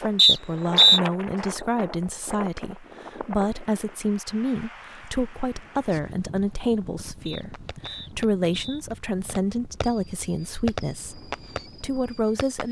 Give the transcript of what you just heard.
friendship or love known and described in society, but, as it seems to me, to a quite other and unattainable sphere, to relations of transcendent delicacy and sweetness, to what roses and